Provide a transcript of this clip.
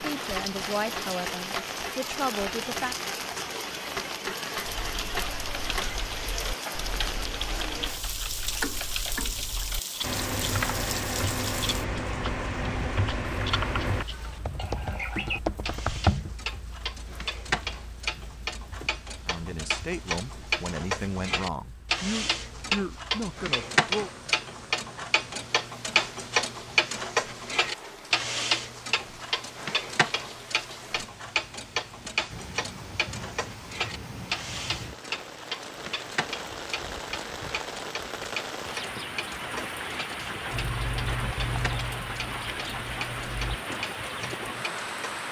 Peter and his wife, however, were troubled with the fact and in his stateroom when anything went wrong. You're not gonna... Well,